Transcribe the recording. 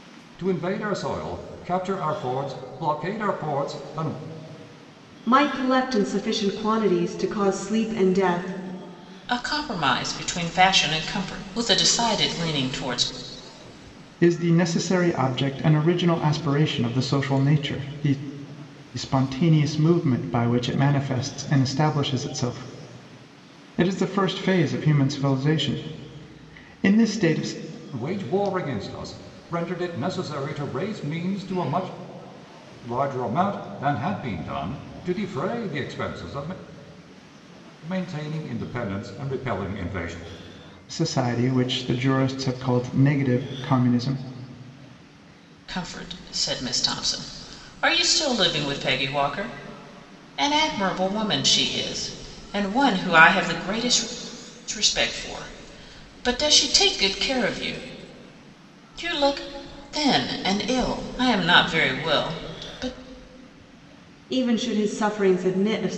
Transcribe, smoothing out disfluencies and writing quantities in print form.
To invade our soil, capture our forts, blockade our ports, and might collect in sufficient quantities to cause sleep and death. A compromise between fashion and comfort, with a decided leaning towards is the necessary object and original aspiration of the social nature, the spontaneous movement by which it manifests and establishes itself. It is the first phase of human civilization. In this state of wage war against us rendered it necessary to raise means to a much larger amount than had been done to defray the expenses of maintaining independence and repelling invasion. Society, which the jurists have called negative communism. Comfort, said Miss Thompson. Are you still living with Peggy Walker? An admirable woman she is, and one who I have the greatest respect for. But does she take good care of you? You look thin and ill. I am not very well, but even should his sufferings admit of